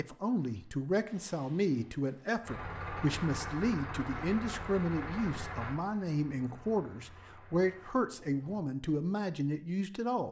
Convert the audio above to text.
if only to reconcile me to an effort which must lead to the indiscriminate use of my name in quarters where it hurts a woman to imagine it used at all.